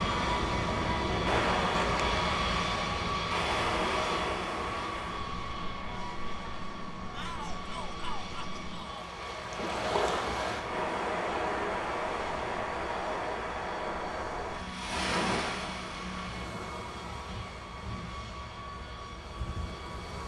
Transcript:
(no speech)